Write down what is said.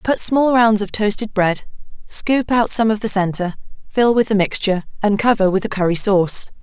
Put small rounds of toasted bread, scoop out some of the center, fill with the mixture, and cover with the curry sauce.